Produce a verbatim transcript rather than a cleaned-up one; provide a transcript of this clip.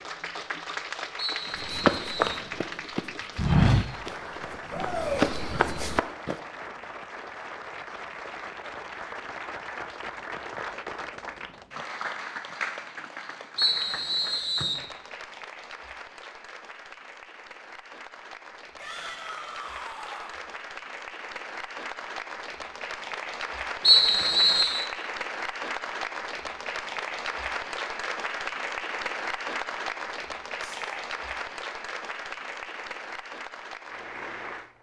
(no speech)